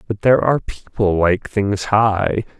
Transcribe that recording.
But there are people like things high,